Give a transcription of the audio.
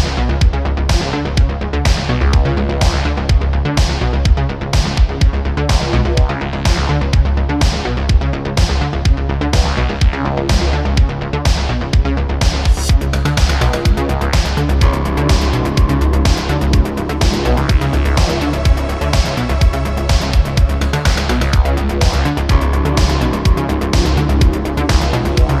(no speech)